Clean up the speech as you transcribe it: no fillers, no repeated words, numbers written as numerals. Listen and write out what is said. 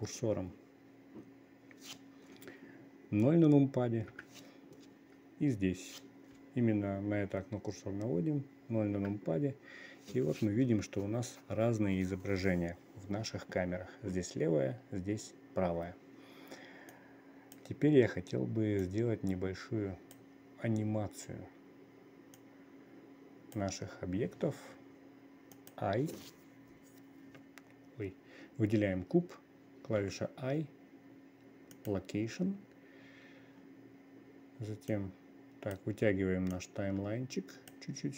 курсором ноль на нумпаде. И здесь именно мы так на курсор наводим, 0 на нумпаде. И вот мы видим, что у нас разные изображения в наших камерах. Здесь левая, здесь правая. Теперь я хотел бы сделать небольшую анимацию наших объектов. Выделяем куб, клавиша I, Location. Затем вытягиваем наш таймлайнчик чуть-чуть